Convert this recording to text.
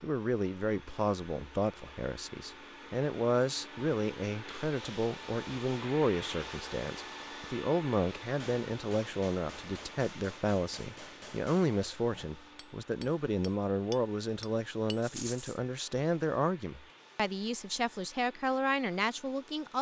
They were really very plausible and thoughtful heresies, and it was really a creditable or even glorious circumstance. The old monk had been intellectual enough to detect their fallacy. The only misfortune was that nobody in the modern world was intellectual enough even to understand their argument. By the use of Scheffler's hair color iron or natural looking,